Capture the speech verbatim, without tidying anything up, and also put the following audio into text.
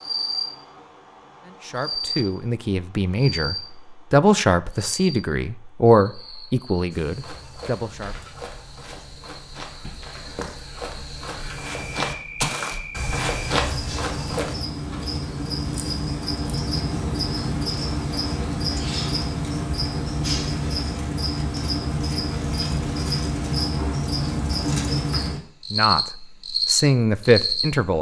Sharp two in the key of B major, double sharp the C degree, or equally good, double sharp. Not sing the fifth interval